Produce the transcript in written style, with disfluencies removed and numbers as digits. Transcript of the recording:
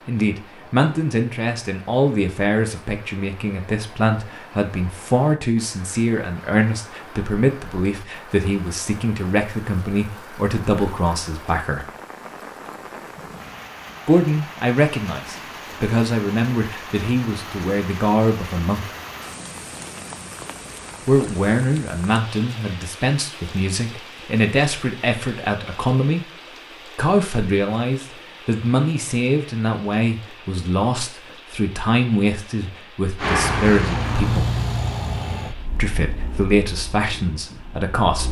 Indeed, Manton's interest in all the affairs of picture making at this plant had been far too sincere and earnest to permit the belief that he was seeking to wreck the company or to double-cross his backer. Gordon I recognised, because I remembered that he was to wear the garb of a monk. Where Werner and Manton had dispensed with music in a desperate effort at economy, Kauf had realised that money saved in that way was lost through time wasted with dispirited people. Counterfeit the latest fashions at a cost